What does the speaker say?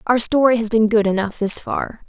Our story has been good enough this far.